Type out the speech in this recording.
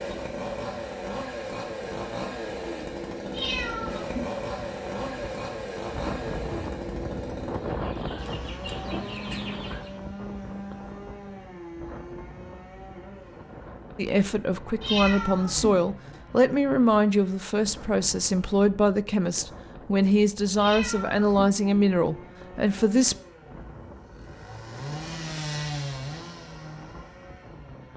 The effort of quicklime upon the soil, let me remind you of the first process employed by the chemist when he is desirous of analysing a mineral, and for this